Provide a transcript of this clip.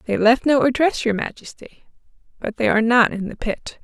They left no address, your majesty, but they are not in the pit.